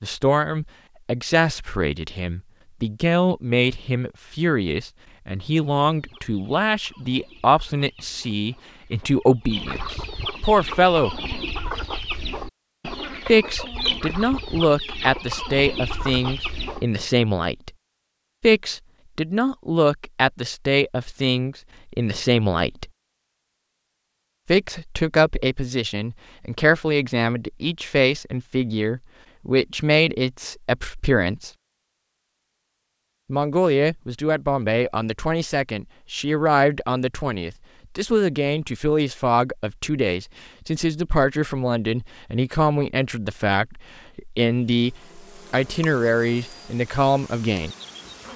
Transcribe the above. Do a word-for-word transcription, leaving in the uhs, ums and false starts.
The storm exasperated him. The gale made him furious, and he longed to lash the obstinate sea into obedience. Poor fellow! Fix did not look at the state of things in the same light. Fix did not look at the state of things in the same light. Fix took up a position and carefully examined each face and figure which made its appearance. Mongolia was due at Bombay on the twenty-second. She arrived on the twentieth. This was a gain to Phileas Fogg of two days since his departure from London, and he calmly entered the fact in the itinerary in the column of gain.